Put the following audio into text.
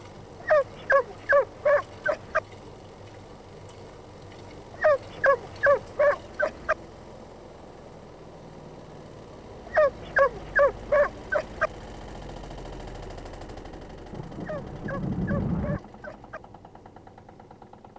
(no speech)